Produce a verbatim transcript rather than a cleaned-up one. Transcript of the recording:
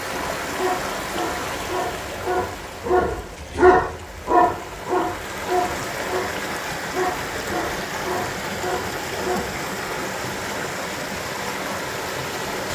(no speech)